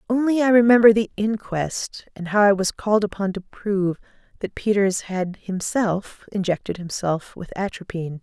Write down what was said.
Only I remember the inquest and how I was called upon to prove that Peters had himself injected himself with atropine.